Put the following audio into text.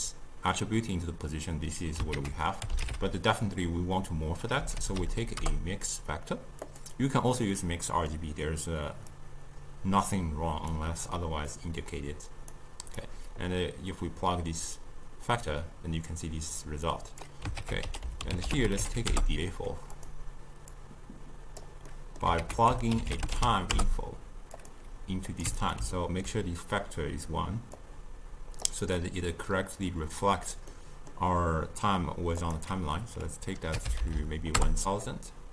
attributing to the position, this is what we have, but definitely we want to morph that, so we take a mix vector. You can also use mix RGB. There's nothing wrong unless otherwise indicated. Okay, and if we plug this factor, then you can see this result. Okay, and here let's take a delay for. By plugging a time info into this time, so make sure the factor is 1, so that it correctly reflects our time was on the timeline. So let's take that to maybe 1000.